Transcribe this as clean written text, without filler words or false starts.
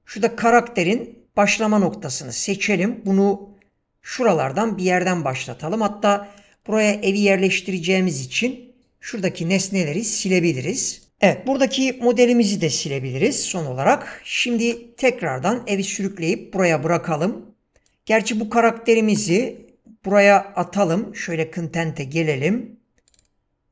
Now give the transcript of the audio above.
Şurada karakterin başlama noktasını seçelim. Bunu şuralardan bir yerden başlatalım. Hatta buraya evi yerleştireceğimiz için şuradaki nesneleri silebiliriz. Evet, buradaki modelimizi de silebiliriz son olarak. Şimdi tekrardan evi sürükleyip buraya bırakalım. Gerçi bu karakterimizi buraya atalım. Şöyle content'e gelelim.